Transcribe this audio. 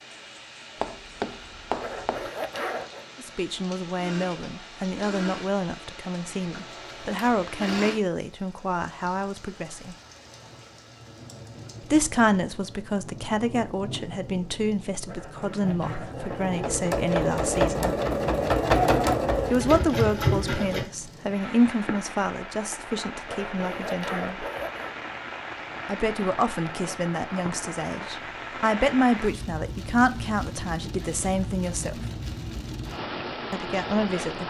This Beecham was away in Melbourne, and the other not well enough to come and see me, but Harold came regularly to inquire how I was progressing. This kindness was because the Kattegat orchard had been too infested with codlin moth for Granny to save any last season. He was what the world calls penniless, having an income from his father just sufficient to keep him like a gentleman. I bet you were often kissed when that youngster's age. I bet my boots now that you can't count the times you did the same thing yourself. I had to go on a visit